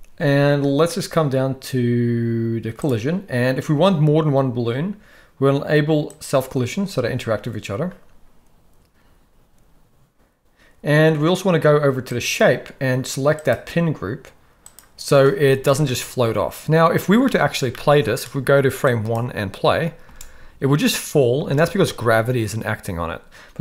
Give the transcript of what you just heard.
And let's just come down to the collision. And if we want more than one balloon, we'll enable self-collision so they interact with each other. And we also want to go over to the shape and select that pin group so it doesn't just float off. Now, if we were to actually play this, if we go to frame 1 and play, it would just fall, and that's because gravity isn't acting on it.